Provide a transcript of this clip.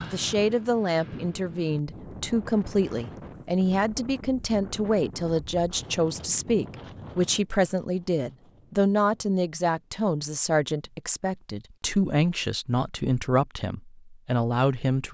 The shade of the lamp intervened too completely, and he had to be content to wait till the judge chose to speak, which he presently did, though not in the exact tones the sergeant expected. Too anxious not to interrupt him, and allowed him to